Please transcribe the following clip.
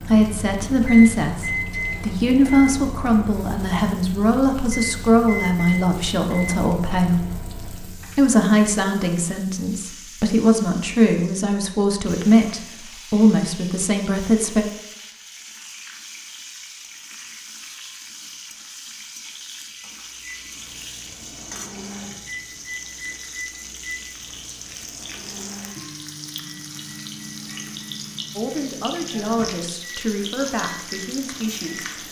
I had said to the princess, "The universe will crumble and the heavens roll up as a scroll ere my love shall alter or pale." It was a high-sounding sentence, but it was not true, as I was forced to admit, almost with the same breath it spoke. Old and other geologists to refer back to the human species